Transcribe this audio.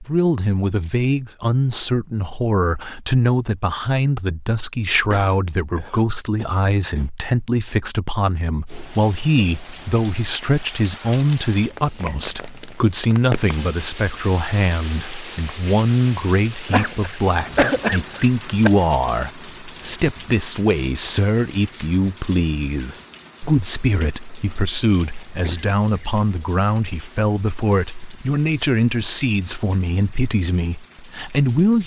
thrilled him with a vague, uncertain horror to know that behind the dusky shroud there were ghostly eyes intently fixed upon him, while he, though he stretched his own to the utmost, could see nothing but a spectral hand and one great heap of black. "I think you are. Step this way, sir, if you please. Good spirit," he pursued, as down upon the ground he fell before it, "your nature intercedes for me and pities me. And will